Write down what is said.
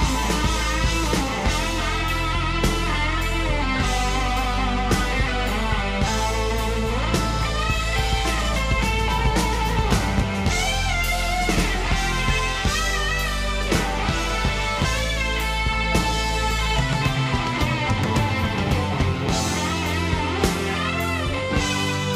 (no speech)